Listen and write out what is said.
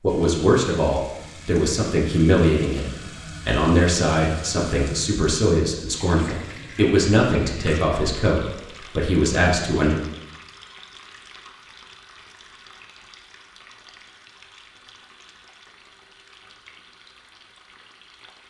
What was worst of all, there was something humiliating in it, and on their side, something supercilious and scornful. It was nothing to take off his coat, but he was asked to